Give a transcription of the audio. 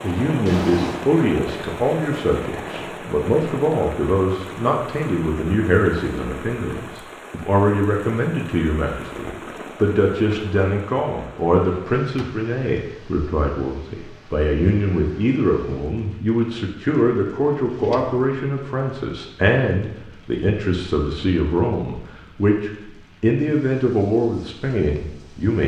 The union is odious to all your subjects, but most of all to those not tainted with the new heresies and opinions, already recommended to your majesty. The Duchess d'Alençon, or the Princess Renée, replied Wolsey, by a union with either of whom you would secure the cordial cooperation of Francis and the interests of the See of Rome, which, in the event of a war with Spain, you may